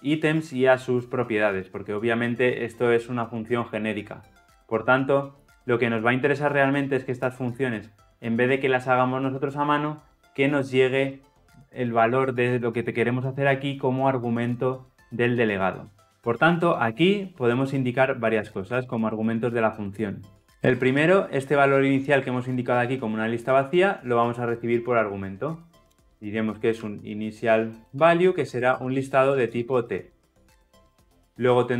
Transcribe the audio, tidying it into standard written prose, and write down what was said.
ítems y a sus propiedades, porque obviamente esto es una función genérica. Por tanto, lo que nos va a interesar realmente es que estas funciones, en vez de que las hagamos nosotros a mano, que nos llegue el valor de lo que queremos hacer aquí como argumento del delegado. Por tanto, aquí podemos indicar varias cosas como argumentos de la función. El primero, este valor inicial que hemos indicado aquí como una lista vacía, lo vamos a recibir por argumento. Diremos que es un initial value, que será un listado de tipo T. Luego